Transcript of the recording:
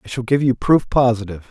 It shall give you proof positive.